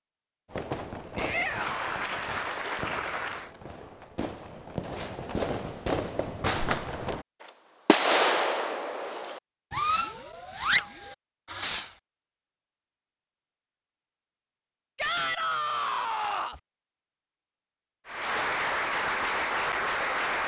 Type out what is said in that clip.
(no speech)